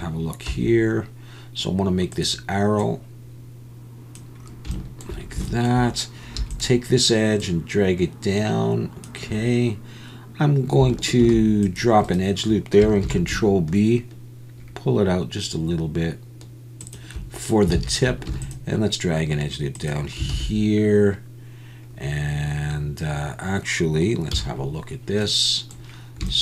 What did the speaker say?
Have a look here. So I want to make this arrow like that. Take this edge and drag it down. Okay. I'm going to drop an edge loop there and Control B. Pull it out just a little bit for the tip. And let's drag an edge loop down here. And actually, let's have a look at this.